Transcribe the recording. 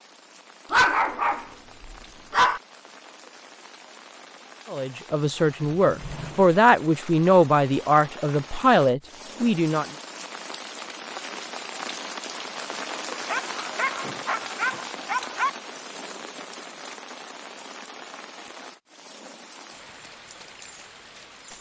Knowledge of a certain work. For that which we know by the art of the pilot, we do not.